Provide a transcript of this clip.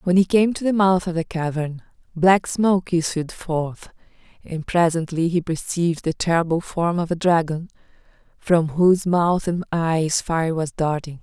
When he came to the mouth of the cavern, black smoke issued forth, and presently he perceived the terrible form of a dragon, from whose mouth and eyes fire was darting.